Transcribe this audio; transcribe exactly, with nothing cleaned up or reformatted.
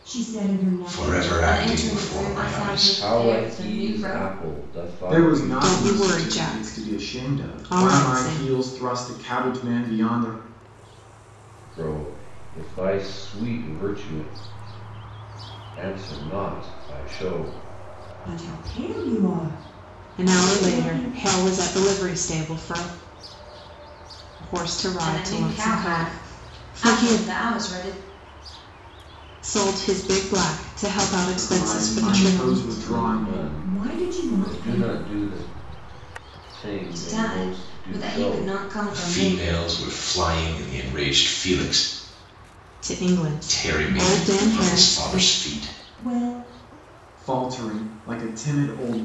She said in her next forever acting before my eyes. How I tease Apple. There was not Don't you worry, Jack. To be ashamed of. All right, my heels thrust the cabbage man beyond the. So, if thy sweet virtue answer not thy show. But how pale you are. An hour later, Hale was at the livery stable for a horse to ride to Lonesome Cove. After that was ready. Sold his big black to help out expenses for the trip. Why did you not do not do the thing Dad, but that he could not come from females were flying in the enraged Felix to England, tearing me from his father's feet. Well, faltering like a timid old